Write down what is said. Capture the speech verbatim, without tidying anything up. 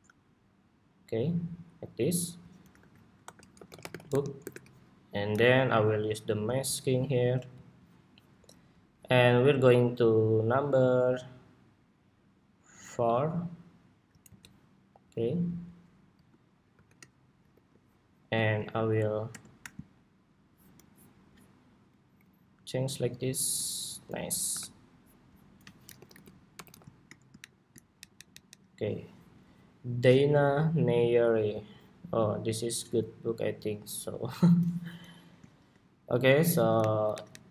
Okay, like this, book, and then I will use the masking here, and we're going to number four. Okay, and I will change like this. Nice. Okay, Dana Nayeri. Oh, this is good book, I think so. Okay, so